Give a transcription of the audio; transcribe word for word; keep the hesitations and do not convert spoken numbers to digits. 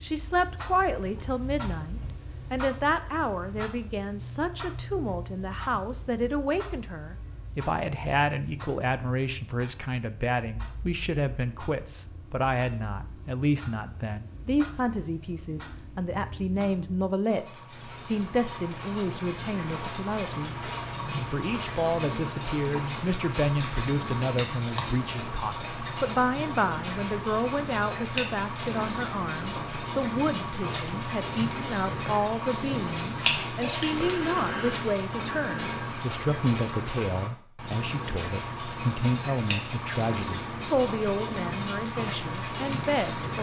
She slept quietly till midnight, and at that hour there began such a tumult in the house that it awakened her. If I had had an equal admiration for his kind of batting we should have been quits, but I had not, at least not then. These fantasy pieces and the aptly named novelettes seemed destined always to retain their popularity. And for each ball that disappeared, Mister Benyon produced another from his breeches pocket. But by and by, when the girl went out with her basket on her arm, the wood pigeons had eaten up all the beans, and she knew not which way to turn. It struck me that the tale, as she told it, contained elements of tragedy. Told the old man her adventures, and begged for